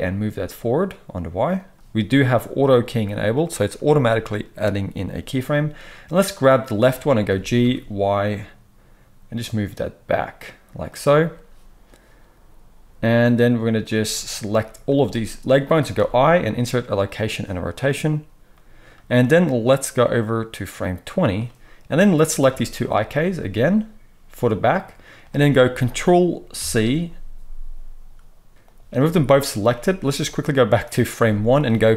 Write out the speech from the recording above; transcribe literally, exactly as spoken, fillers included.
and move that forward on the Y. We do have auto keying enabled, so it's automatically adding in a keyframe. And let's grab the left one and go G, Y, and just move that back like so. And then we're gonna just select all of these leg bones and go I and insert a location and a rotation. And then let's go over to frame twenty. And then let's select these two I Ks again for the back, and then go Control C. And with them both selected, let's just quickly go back to frame one and go